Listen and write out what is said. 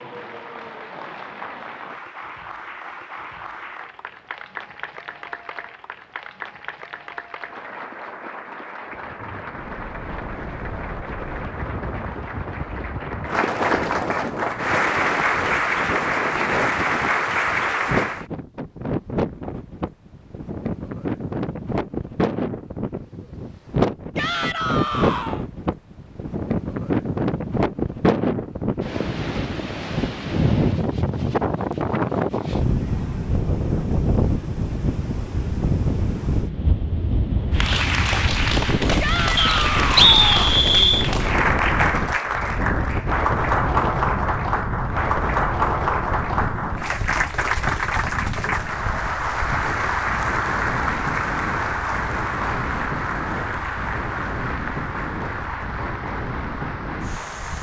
(no speech)